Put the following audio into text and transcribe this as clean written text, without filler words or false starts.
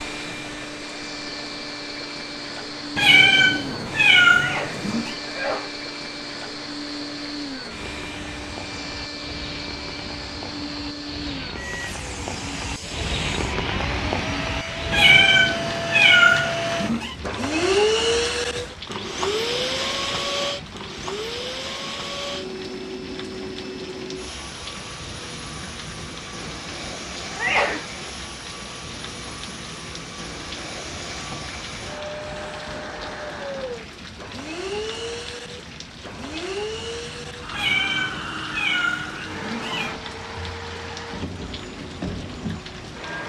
(no speech)